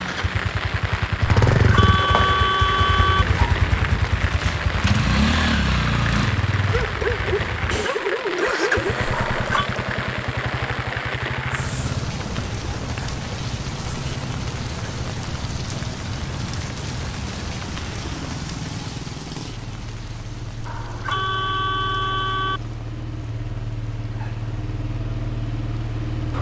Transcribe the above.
(no speech)